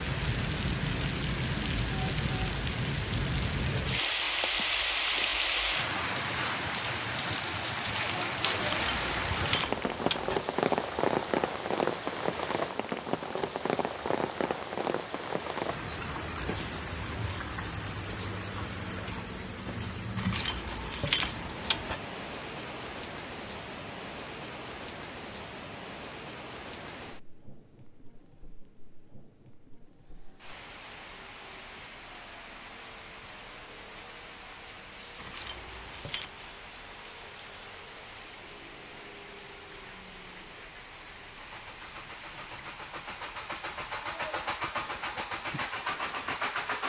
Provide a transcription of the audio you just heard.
(no speech)